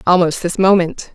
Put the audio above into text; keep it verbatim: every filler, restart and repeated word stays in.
almost this moment.